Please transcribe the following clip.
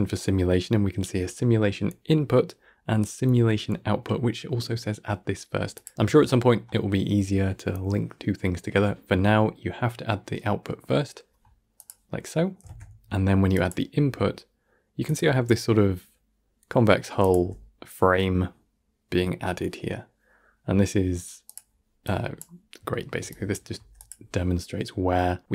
for simulation, and we can see a simulation input and simulation output, which also says add this first. I'm sure at some point it will be easier to link two things together. For now, you have to add the output first, like so. And then when you add the input, you can see I have this sort of convex hull frame being added here. And this is great. Basically, this just demonstrates where